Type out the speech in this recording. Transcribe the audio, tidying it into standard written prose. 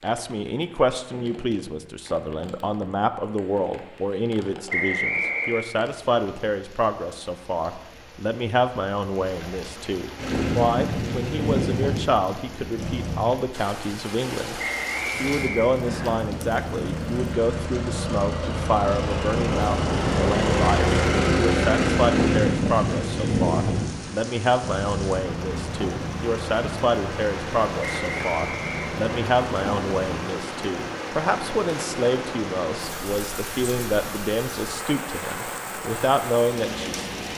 Ask me any question you please, Mr. Sutherland, on the map of the world, or any of its divisions. If you are satisfied with Harry's progress so far, let me have my own way in this, too. Why, when he was a mere child, he could repeat all the counties of England. If you were to go in this line exactly, you would go through the smoke and fire of a burning mountain in the land of Ireland. If you are satisfied with Harry's progress so far, let me have my own way in this, too. If you are satisfied with Harry's progress so far, let me have my own way in this, too. Perhaps what enslaved you most was the feeling that the damsel stooped to him, without knowing that